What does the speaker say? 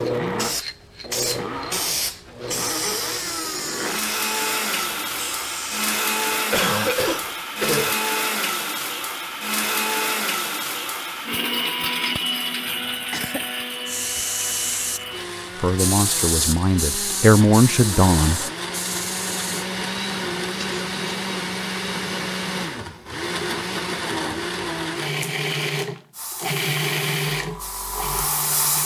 For the monster was minded, ere morn should dawn,